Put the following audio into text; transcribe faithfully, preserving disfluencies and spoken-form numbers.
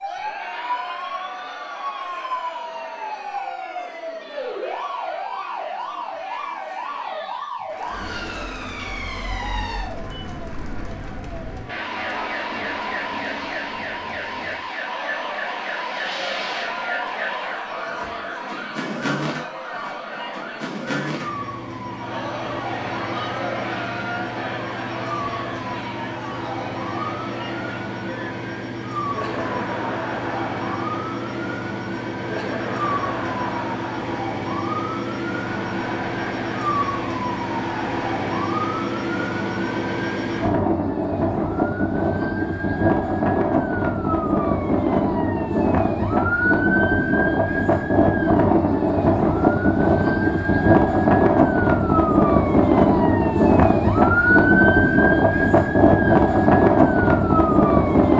(no speech)